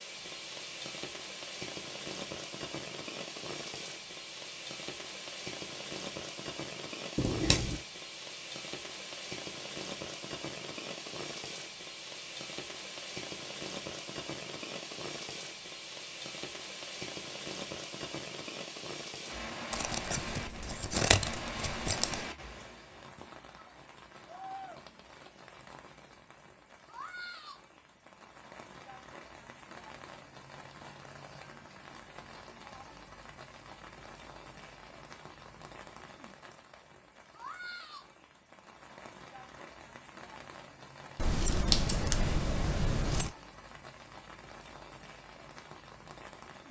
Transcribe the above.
(no speech)